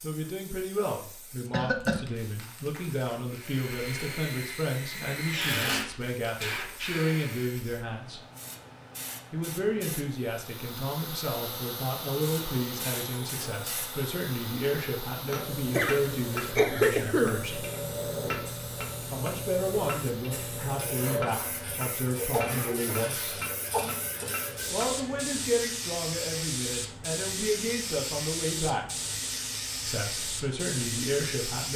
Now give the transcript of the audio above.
So we're doing pretty well, remarked Mr. Damon, looking down on the field where Mr. Fenwick's friends and the machinists were gathered, cheering and waving their hands. He was very enthusiastic, and Tom himself was not a little pleased at his own success, but certainly the airship had looked to be a very dubious proposition at first. A much better one than we'll have to lean back, observed Tom in the little one. Well, the wind is getting stronger every minute, and it will be against us on the way back. But certainly the airship had